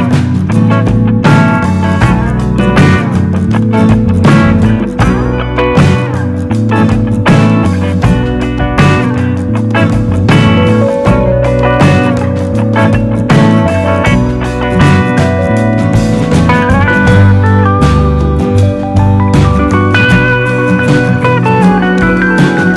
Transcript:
(no speech)